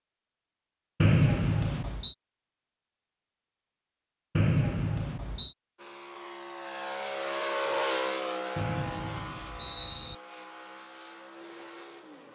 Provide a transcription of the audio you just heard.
(no speech)